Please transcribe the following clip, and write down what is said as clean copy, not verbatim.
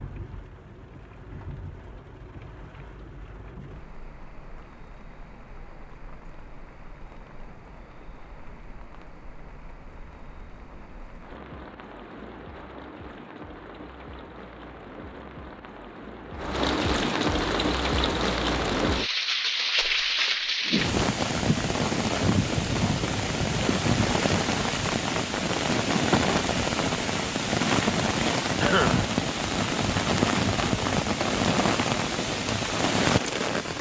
(no speech)